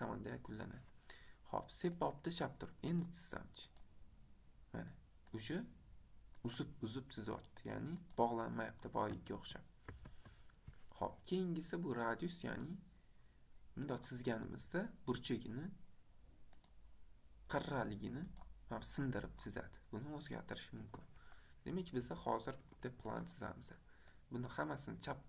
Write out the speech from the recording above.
tomonda yakunlanadi. Xo'p, sepib tashlab turib, endi chizsamchi. Mana, o'sha uzib chizyapti, ya'ni bog'lanmayapti boyagiga o'xshab. Xo'p, keyingisi bu radius, ya'ni bunda chizganimizda burchagini qirraligini sindirib chizadi. Buni o'zgartirish mumkin. Demak, biz hozir bitta plan chizamiz. Buni hammasini chap